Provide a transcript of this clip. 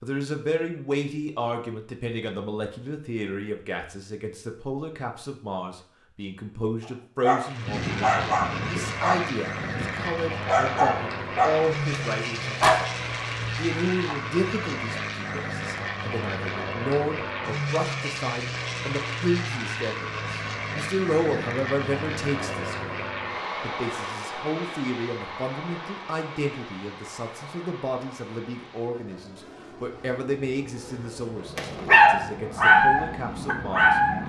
There is a very weighty argument depending on the molecular theory of gases against the polar caps of Mars being composed of frozen water. This idea has coloured all his writings. The innumerable difficulties which he raises have been either ignored or brushed aside on the flimsiest evidence. Mr. Lowell, however, never takes this way, but bases his whole theory on the fundamental identity of the substance of the bodies of living organisms wherever they may exist in the solar system, against the polar caps of Mars.